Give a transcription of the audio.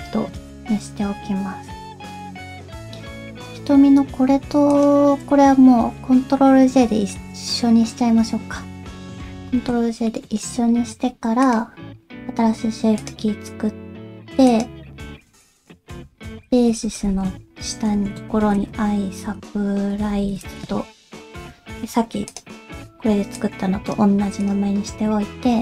と熱しておきます。瞳のこれとこれはもうコントロール J で一緒にしちゃいましょうか。コントロール J で一緒にしてから新しいシェイプキー作って、ベーシスの下のところにアイサプライズと、さっきこれで作ったのと同じ名前にしておいて、